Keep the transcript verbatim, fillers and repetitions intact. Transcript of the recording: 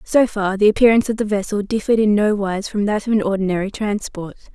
So far, the appearance of the vessel differed in no wise from that of an ordinary transport.